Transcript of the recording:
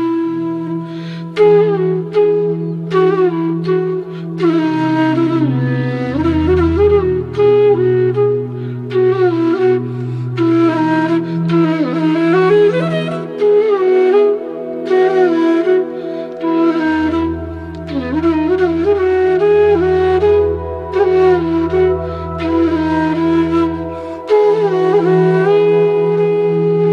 (no speech)